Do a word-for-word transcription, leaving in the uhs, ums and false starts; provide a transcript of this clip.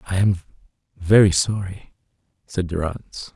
"I am very sorry," said Durrance.